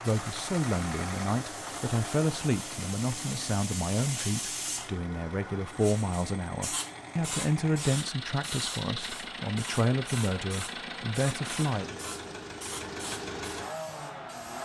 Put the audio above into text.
I was so lonely in the night that I fell asleep to the monotonous sound of my own feet doing their regular 4 miles an hour. We had to enter a dense and trackless forest on the trail of the murderer and there to fly.